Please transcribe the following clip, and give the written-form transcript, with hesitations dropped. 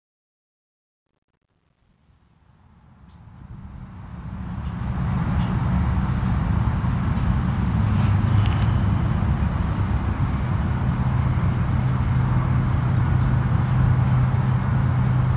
(no speech)